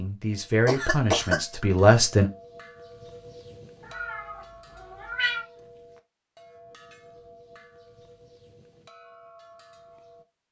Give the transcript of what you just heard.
these very punishments to be less than